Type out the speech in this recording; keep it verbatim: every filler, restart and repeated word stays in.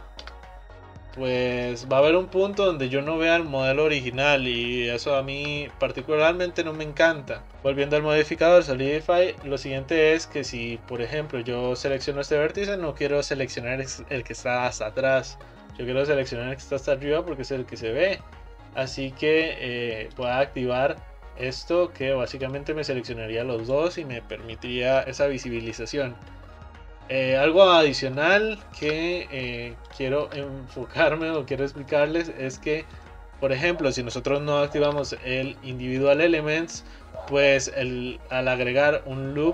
pues va a haber un punto donde yo no vea el modelo original y eso a mí particularmente no me encanta. Volviendo al modificador Solidify, lo siguiente es que si por ejemplo yo selecciono este vértice, no quiero seleccionar el que está hasta atrás, yo quiero seleccionar el que está hasta arriba porque es el que se ve. Así que eh, voy a activar esto que básicamente me seleccionaría los dos y me permitiría esa visibilización. Eh, algo adicional que eh, quiero enfocarme o quiero explicarles es que, por ejemplo, si nosotros no activamos el Individual Elements, pues el, al agregar un loop